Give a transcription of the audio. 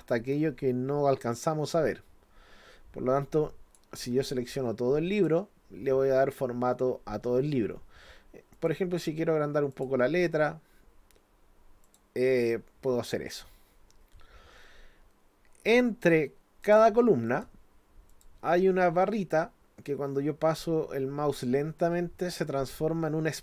hasta aquello que no alcanzamos a ver. Por lo tanto, si yo selecciono todo el libro, le voy a dar formato a todo el libro. Por ejemplo, si quiero agrandar un poco la letra, puedo hacer eso. Entre cada columna hay una barrita que cuando yo paso el mouse lentamente se transforma en una